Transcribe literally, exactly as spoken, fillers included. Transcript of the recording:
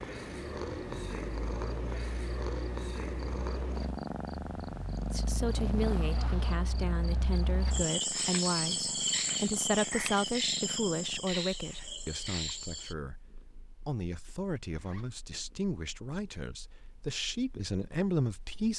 So to humiliate and cast down the tender, good, and wise, and to set up the selfish, the foolish, or the wicked. The astonished lecturer. On the authority of our most distinguished writers, the sheep is an emblem of peace